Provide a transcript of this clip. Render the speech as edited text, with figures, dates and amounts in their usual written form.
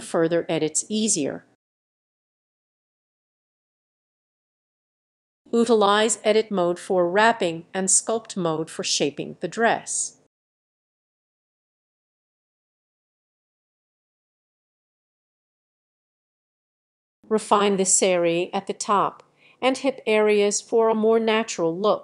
further edits easier. Utilize Edit mode for wrapping and Sculpt mode for shaping the dress. Refine the sari at the top and hip areas for a more natural look.